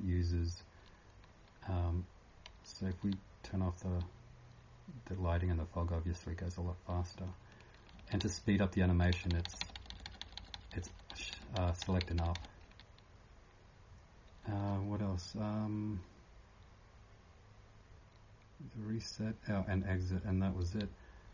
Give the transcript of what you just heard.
users. So if we turn off the lighting, and the fog obviously goes a lot faster. And to speed up the animation, it's selecting up. What else? The reset and exit, and that was it.